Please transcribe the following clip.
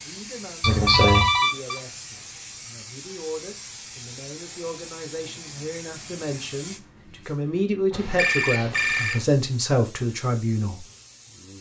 What are you going to say? Video lesson. Have you be ordered, in the name of the organisation hereinafter mentioned, to come immediately to Petrograd and present himself to the tribunal.